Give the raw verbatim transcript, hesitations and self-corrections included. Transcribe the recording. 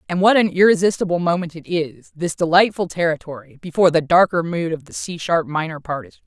And what an irresistible moment it is, this delightful territory, before the darker mood of the C-sharp minor part is